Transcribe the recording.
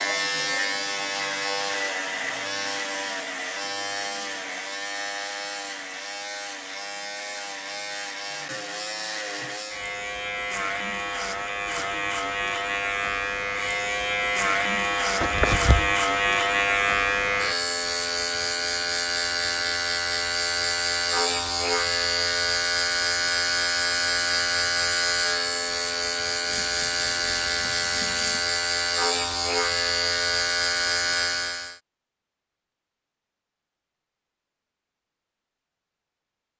(no speech)